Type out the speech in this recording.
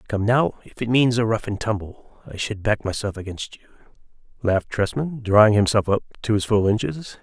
Come now, if it means a rough and tumble, I should back myself against you," laughed Tressman, drawing himself up to his full inches.